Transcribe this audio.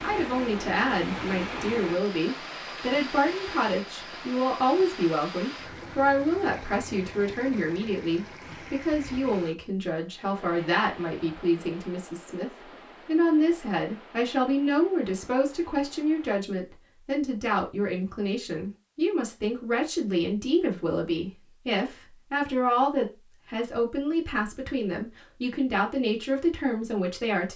I'd have only to add, my dear Willoughby, that at Barton Cottage you will always be welcome, for I will not press you to return here immediately, because you only can judge how far that might be pleasing to Mrs. Smith, and on this head I shall be no more disposed to question your judgment than to doubt your inclination. You must think wretchedly indeed of Willoughby, if, after all that has openly passed between them, you can doubt the nature of the terms on which they are to